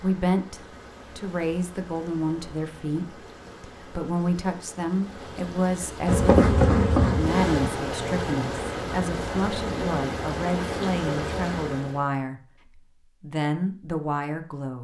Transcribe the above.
We bent to raise the golden one to their feet, but when we touched them, it was as if madness had stricken us. As a flush of blood, a red flame trembled in the wire. Then the wire glowed.